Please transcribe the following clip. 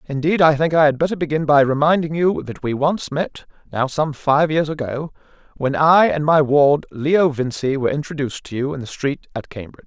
Indeed, I think I had better begin by reminding you that we once met, now some 5 years ago, when I and my ward Leo Vinci were introduced to you in the street at Cambridge.